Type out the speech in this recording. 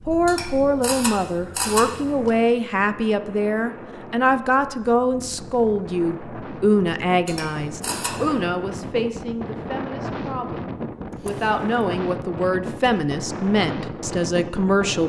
Poor little mother, working away happy up there, and I've got to go and scold you, Una agonized. Una was facing the feminist problem without knowing what the word feminist meant as a commercial